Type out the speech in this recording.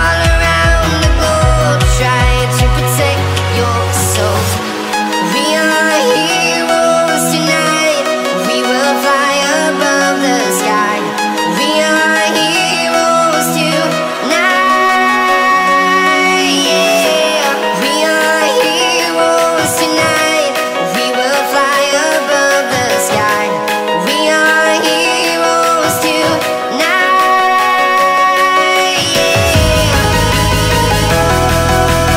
All around the globe, try to protect your soul. We are heroes tonight. We will fly above the sky. We are heroes tonight. Yeah, we are heroes tonight. We will fly above the sky. We are heroes tonight. Yeah.